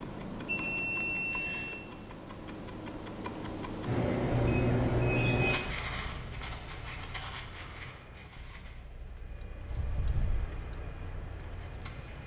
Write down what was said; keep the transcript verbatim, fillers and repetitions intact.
(no speech)